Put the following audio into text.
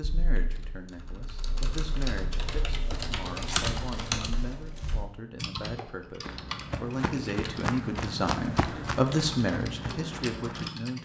This marriage, returned Nicholas, if this marriage, fixed for to-morrow, by one who never faltered in a bad purpose, or lent his aid to any good design, of this marriage, the history of which is known